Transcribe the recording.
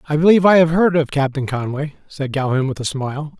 "I believe I have heard of Captain Conway," said Calhoun with a smile.